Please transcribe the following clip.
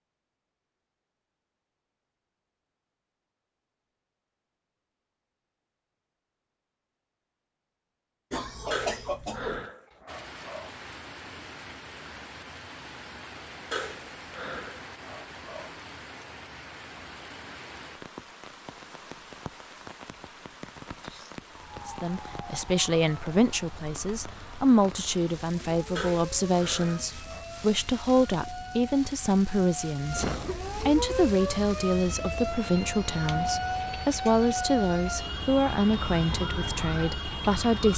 Especially in provincial places, a multitude of unfavourable observations wish to hold up even to some Parisians, and to the retail dealers of the provincial towns, as well as to those who are unacquainted with trade, but are